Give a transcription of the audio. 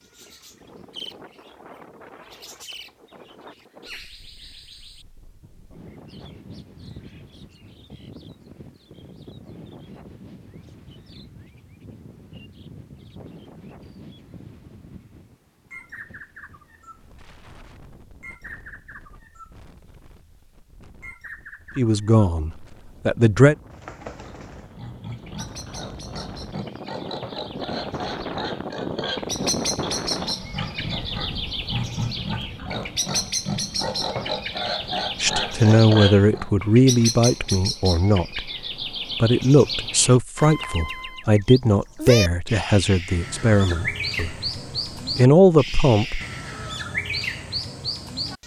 He was gone. That the dread... to know whether it would really bite me or not, but it looked so frightful I did not dare to hazard the experiment. In all the pomp